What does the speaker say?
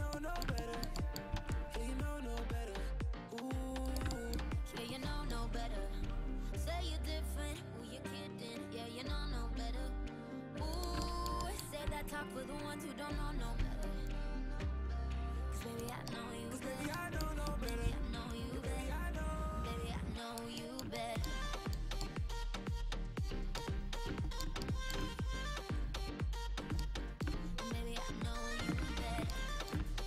know better. Yeah, you know better. Ooh. Yeah, you know better. Say you're different, who you kidding? Yeah, you know better. Ooh, say that talk for the ones who don't know better. Cause baby, I know you better. Baby, I know better. Baby, I know you better. Baby, I know you better.